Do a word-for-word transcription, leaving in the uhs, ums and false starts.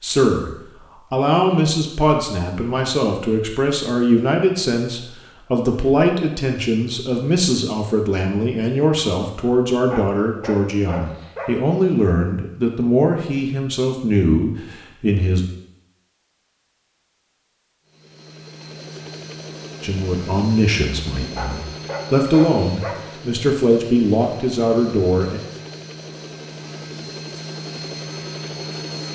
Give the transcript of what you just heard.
Sir, allow Missus Podsnap and myself to express our united sense of the polite attentions of Missus Alfred Lamley and yourself towards our daughter Georgiana. He only learned that the more he himself knew in his what omniscience might be. Left alone, Mister Fledgeby locked his outer door